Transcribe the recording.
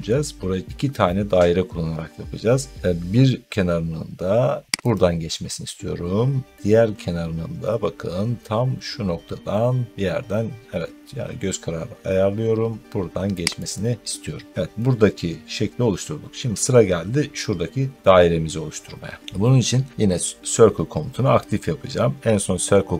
yapacağız. Buraya 2 tane daire kullanarak yapacağız. Bir kenarının da buradan geçmesini istiyorum. Diğer kenarının da bakın tam şu noktadan bir yerden, evet yani göz kararı ayarlıyorum. Buradan geçmesini istiyorum. Evet, buradaki şekli oluşturduk. Şimdi sıra geldi şuradaki dairemizi oluşturmaya. Bunun için yine circle komutunu aktif yapacağım. En son circle